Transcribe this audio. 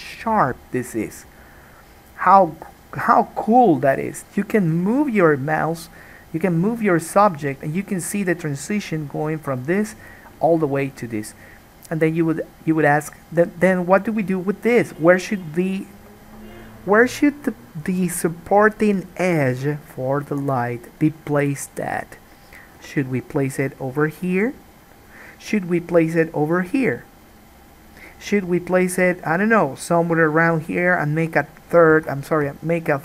sharp this is. How cool that is. You can move your mouse, you can move your subject, and you can see the transition going from this all the way to this. And then you would ask, then what do we do with this? Where should the supporting edge for the light be placed at? Should we place it over here? Should we place it over here? Should we place it, I don't know, somewhere around here and make a